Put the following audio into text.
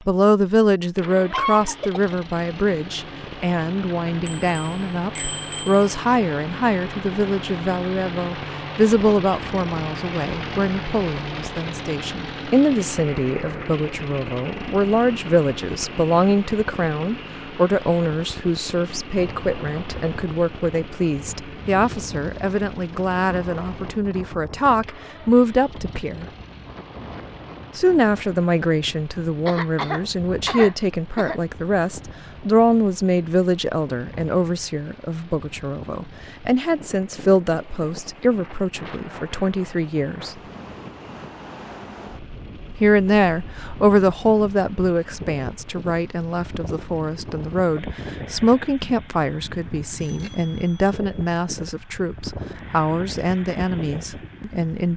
Below the village, the road crossed the river by a bridge, and, winding down and up, rose higher and higher to the village of Valluevo, visible about 4 miles away, where Napoleon was then stationed. In the vicinity of Bogucharovo were large villages belonging to the crown or to owners whose serfs paid quit rent and could work where they pleased. The officer, evidently glad of an opportunity for a talk, moved up to Pir. Soon after the migration to the warm rivers, in which he had taken part like the rest, Dron was made village elder and overseer of Bogucharovo, and had since filled that post irreproachably for 23 years. Here and there, over the whole of that blue expanse, to right and left of the forest and the road, smoking campfires could be seen, and indefinite masses of troops, ours and the enemy's, and